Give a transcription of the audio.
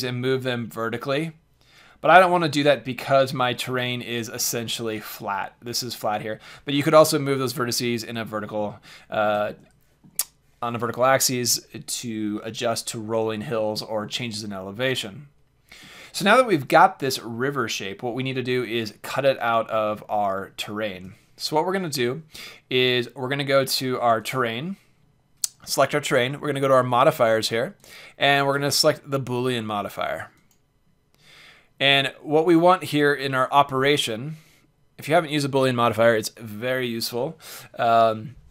and move them vertically. But I don't want to do that because my terrain is essentially flat. This is flat here. But you could also move those vertices in a vertical, on a vertical axis to adjust to rolling hills or changes in elevation. So now that we've got this river shape, what we need to do is cut it out of our terrain. So what we're going to do is we're going to go to our terrain, select our terrain. We're going to go to our modifiers here, and we're going to select the Boolean modifier. And what we want here in our operation, if you haven't used a Boolean modifier, it's very useful.